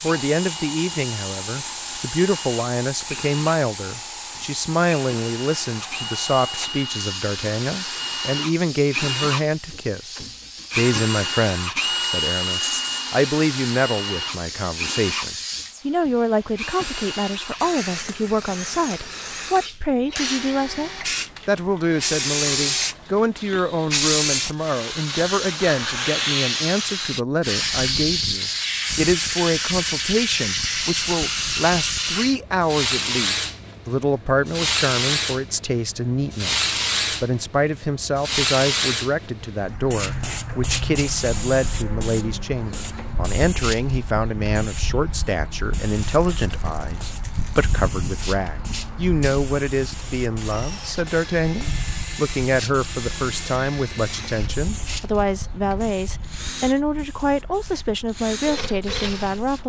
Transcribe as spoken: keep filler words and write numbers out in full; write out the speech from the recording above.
Toward the end of the evening, however, the beautiful lioness became milder. She smilingly listened to the soft speeches of D'Artagnan, and even gave him her hand to kiss. "Gaze in, my friend," said Aramis. "I believe you meddle with my conversation." "You know you are likely to complicate matters for all of us if you work on the side. What, pray, did you do last night?" "That will do," said Milady. "Go into your own room, and tomorrow endeavor again to get me an answer to the letter I gave you. It is for a consultation which will last three hours at least." The little apartment was charming for its taste and neatness, but in spite of himself his eyes were directed to that door, which Kitty said led to Milady's chamber. On entering, he found a man of short stature and intelligent eyes, but covered with rags. "You know what it is to be in love?" said D'Artagnan, looking at her for the first time with much attention. "Otherwise valets, and in order to quiet all suspicion of my real status in the Van Raffles